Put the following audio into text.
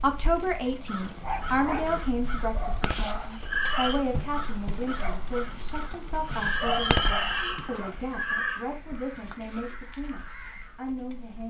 October 18th, Armadale came to breakfast this morning, by way of catching the winter, for he shuts himself off over the door. For a gap, what dreadful difference may make between us, unknown to him.